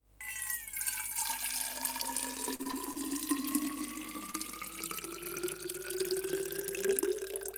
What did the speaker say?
(no speech)